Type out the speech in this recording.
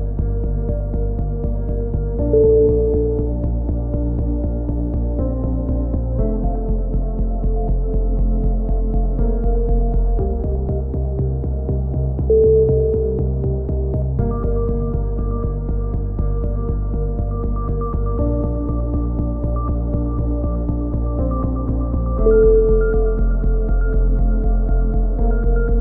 (no speech)